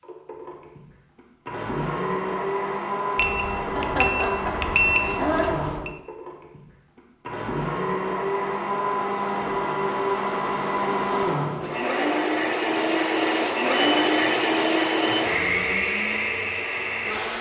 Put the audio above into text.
(no speech)